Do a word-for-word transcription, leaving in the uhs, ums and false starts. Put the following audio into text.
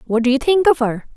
What do you think of her?